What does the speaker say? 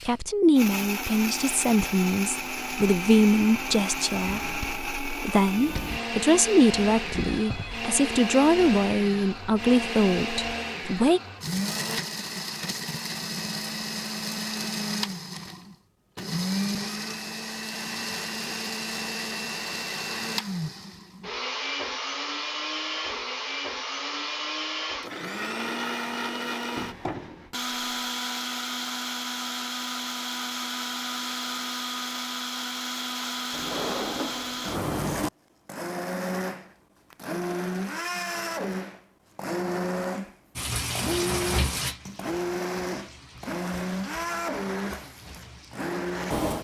Captain Nemo finished his sentence with a vehement gesture. Then, addressing me directly, as if to drive away an ugly thought, "Wait!"